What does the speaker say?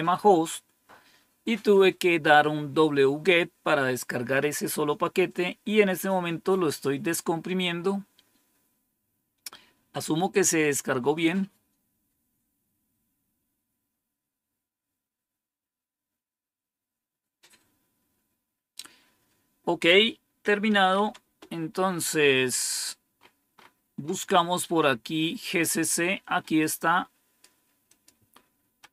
host y tuve que dar un wget para descargar ese solo paquete y en este momento lo estoy descomprimiendo. Asumo que se descargó bien. Ok, terminado. Entonces buscamos por aquí gcc, aquí está.